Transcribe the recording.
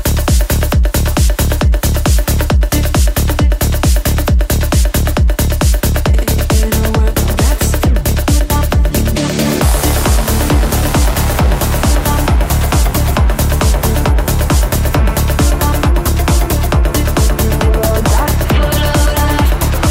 (no speech)